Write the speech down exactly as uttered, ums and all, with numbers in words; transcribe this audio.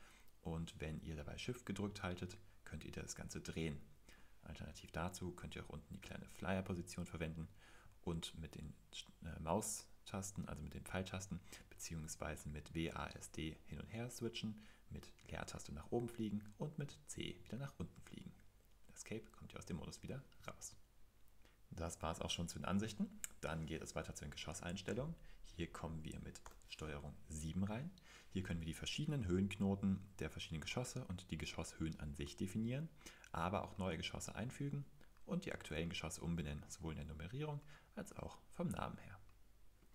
Und wenn ihr dabei Shift gedrückt haltet, könnt ihr das Ganze drehen. Alternativ dazu könnt ihr auch unten die kleine Flyer-Position verwenden und mit den äh, Maustasten, also mit den Pfeiltasten, beziehungsweise mit W A S D hin und her switchen, mit Leertaste nach oben fliegen und mit C wieder nach unten fliegen. Mit Escape kommt ihr aus dem Modus wieder raus. Das war es auch schon zu den Ansichten. Dann geht es weiter zu den Geschosseinstellungen. Hier kommen wir mit Steuerung sieben rein. Hier können wir die verschiedenen Höhenknoten der verschiedenen Geschosse und die Geschosshöhen an sich definieren, aber auch neue Geschosse einfügen und die aktuellen Geschosse umbenennen, sowohl in der Nummerierung als auch vom Namen her.